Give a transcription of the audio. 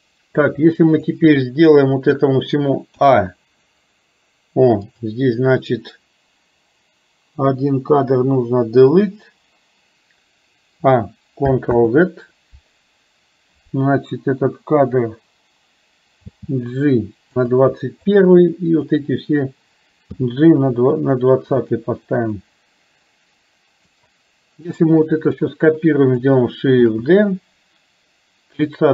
Так, если мы теперь сделаем вот этому всему здесь, значит, один кадр нужно delete, Ctrl-Z, значит, этот кадр G на 21 и вот эти все G на 20 поставим. Если мы вот это все скопируем, сделаем Shift-D, 30